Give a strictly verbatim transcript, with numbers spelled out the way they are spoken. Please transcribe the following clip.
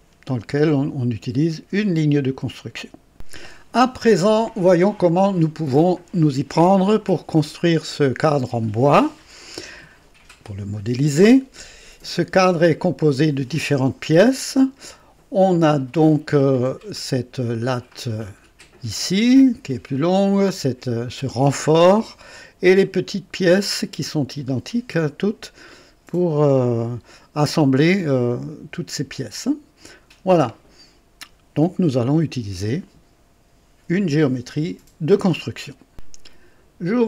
dans lequel on, on utilise une ligne de construction. À présent, voyons comment nous pouvons nous y prendre pour construire ce cadre en bois, pour le modéliser. Ce cadre est composé de différentes pièces. On a donc euh, cette latte ici, qui est plus longue, cette, ce renfort, et les petites pièces qui sont identiques toutes pour euh, assembler euh, toutes ces pièces. Voilà. Donc nous allons utiliser une géométrie de construction. Je